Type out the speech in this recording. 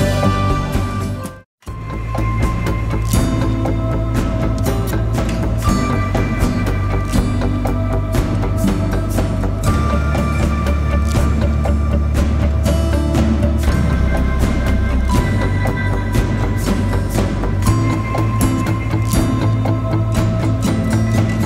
(no speech)